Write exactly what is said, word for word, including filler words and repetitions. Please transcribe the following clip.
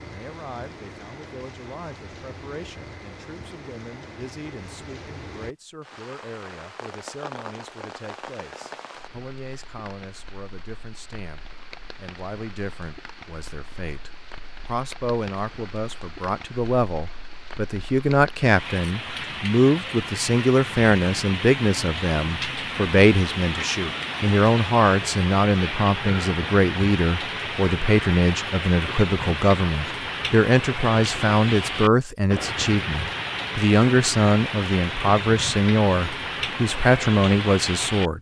When they arrived, they found the village alive with preparation, and troops of women busied in sweeping the great circular area where the ceremonies were to take place. Coligny's colonists were of a different stamp, and widely different was their fate. Crossbow and arquebus were brought to the level, but the Huguenot captain, moved with the singular fairness and bigness of them, forbade his men to shoot. In your own hearts, and not in the promptings of a great leader or the patronage of an equivocal government, their enterprise found its birth and its achievement. The younger son of the impoverished seigneur, whose patrimony was his sword.